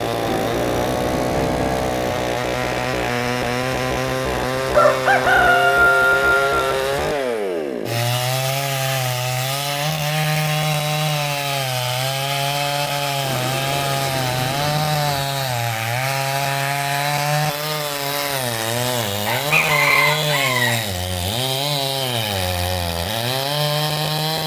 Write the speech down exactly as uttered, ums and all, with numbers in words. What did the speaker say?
(no speech)